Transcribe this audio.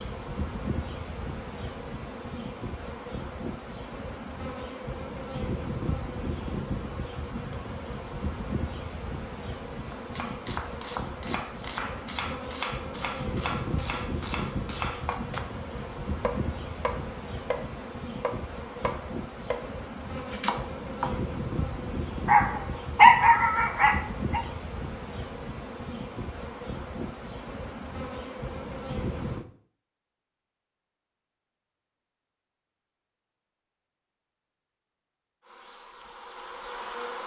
(no speech)